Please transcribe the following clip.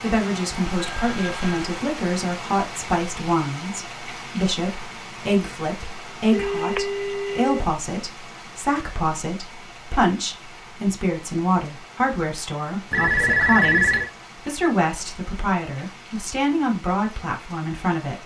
The beverages composed partly of fermented liquors are hot spiced wines, bishop, egg flip, egg hot, ale posset, sack posset, punch, and spirits and water. Hardware store, opposite Cottings. Mr. West, the proprietor, was standing on a broad platform in front of it.